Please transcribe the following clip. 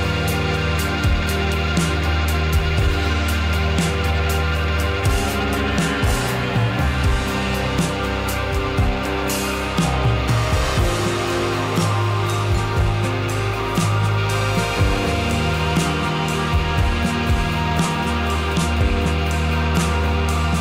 (no speech)